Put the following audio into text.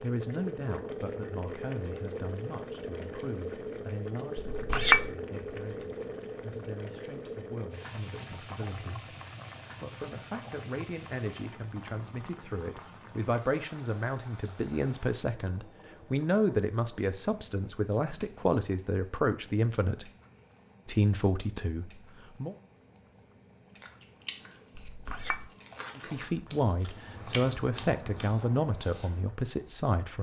There is no doubt but that Marconi has done much to improve and enlarge the capacity of the apparatus and to demonstrate the world some of its possibilities. But from the fact that radiant energy can be transmitted through it, with vibrations amounting to billions per second, we know that it must be a substance with elastic qualities that approach the infinite. 1942. More 20 feet wide, so as to effect a galvanometer on the opposite side for